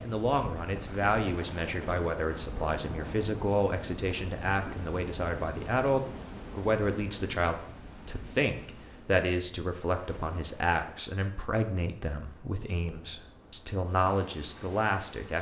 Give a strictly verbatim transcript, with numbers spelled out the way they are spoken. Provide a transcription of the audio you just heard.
In the long run, its value is measured by whether it supplies a mere physical excitation to act in the way desired by the adult, or whether it leads the child to think, that is, to reflect upon his acts and impregnate them with aims. Till knowledge is scholastic,